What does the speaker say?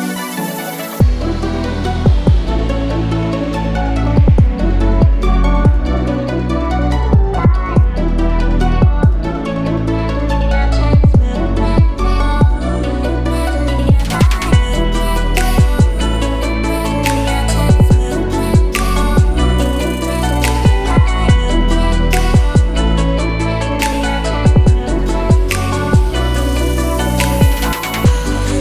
(no speech)